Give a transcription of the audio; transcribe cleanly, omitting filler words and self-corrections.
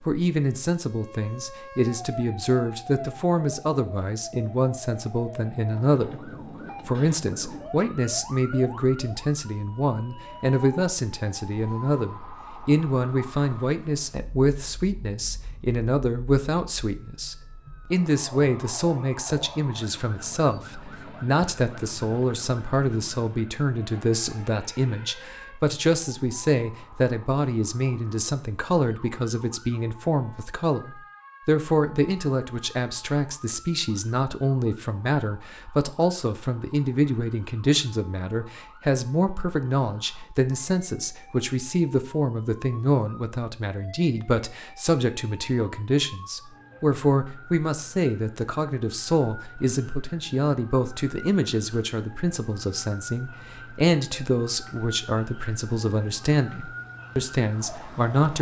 For even in sensible things it is to be observed that the form is otherwise in one sensible than in another. For instance, whiteness may be of great intensity in one, and of less intensity in another. In one we find whiteness with sweetness, in another without sweetness. In this way the soul makes such images from itself, not that the soul or some part of the soul be turned into this or that image, but just as we say that a body is made into something colored because of its being informed with color. Therefore the intellect which abstracts the species not only from matter, but also from the individuating conditions of matter, has more perfect knowledge than the senses which receive the form of the thing known without matter indeed, but subject to material conditions. Wherefore we must say that the cognitive soul is in potentiality both to the images which are the principles of sensing, and to those which are the principles of understanding. Understands are not